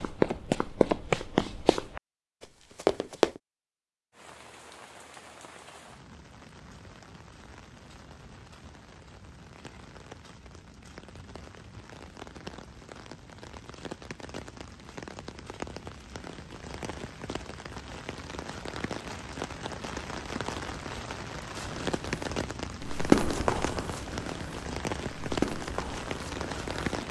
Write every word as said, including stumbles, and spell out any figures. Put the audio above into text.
(no speech)